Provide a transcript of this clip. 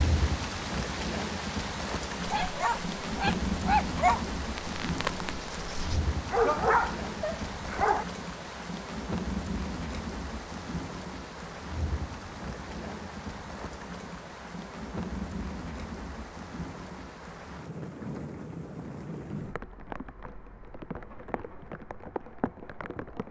(no speech)